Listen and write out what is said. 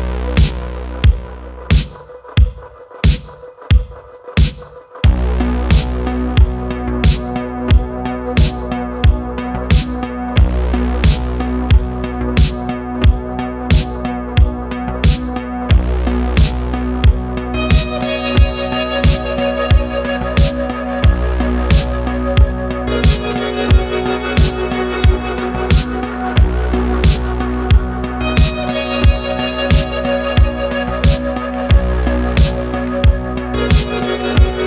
(no speech)